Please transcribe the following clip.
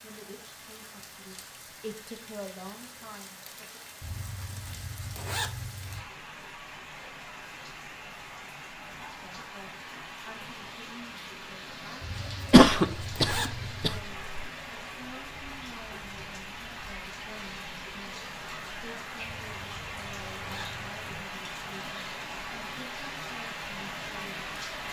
It took her a long time.